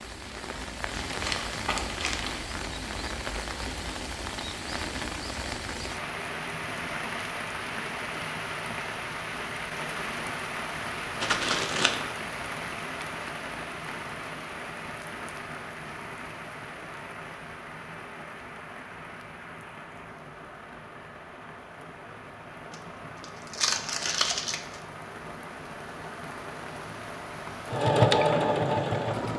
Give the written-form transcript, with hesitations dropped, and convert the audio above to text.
(no speech)